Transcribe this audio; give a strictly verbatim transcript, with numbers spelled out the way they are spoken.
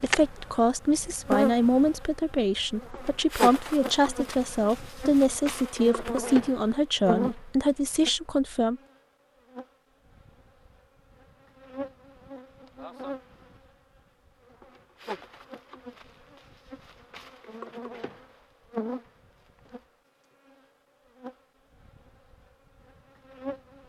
The fact caused Missus Weiner a moment's perturbation, but she promptly adjusted herself to the necessity of proceeding on her journey, and her decision confirmed